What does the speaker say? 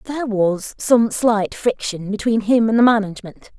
There was some slight friction between him and the management.